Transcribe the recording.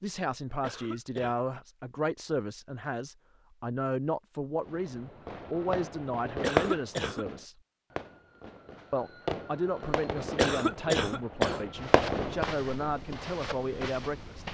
This house in past years did a great service and has, I know not for what reason, always denied having rendered us the service. Well, I do not prevent your sitting down the table, replied Beecham. Chateau Renard can tell us while we eat our breakfast.